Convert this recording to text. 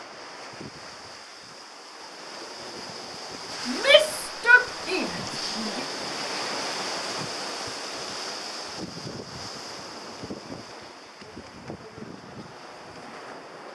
Mr. Penis!